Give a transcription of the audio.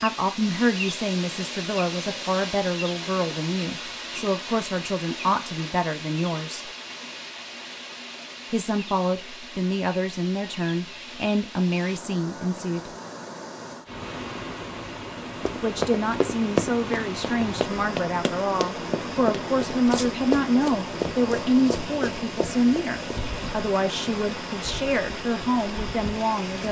I've often heard you say Mrs. Travilla was a far better little girl than you, so of course her children ought to be better than yours." His son followed, then the others in their turn, and a merry scene ensued, which did not seem so very strange to Margaret after all, for of course her mother had not known there were any poor people so near, otherwise she would have shared her home with them long ago.